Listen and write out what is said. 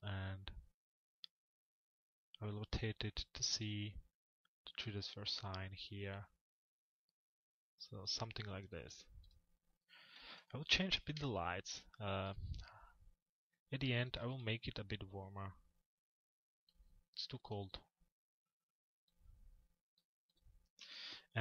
and I will rotate it to see the transfer sign here. So something like this. I will change a bit the lights. At the end I will make it a bit warmer. It's too cold.